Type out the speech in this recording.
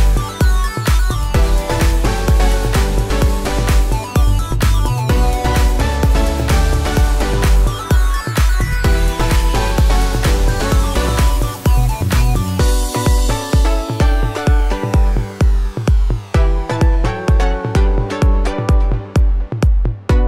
(no speech)